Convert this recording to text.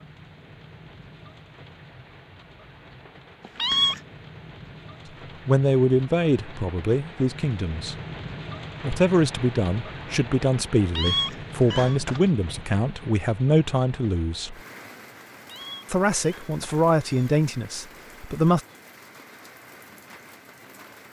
When they would invade, probably, these kingdoms. Whatever is to be done should be done speedily, for by Mr. Wyndham's account we have no time to lose. Thoracic wants variety and daintiness, but there must